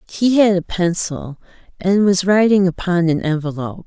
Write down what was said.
He had a pencil and was writing upon an envelope.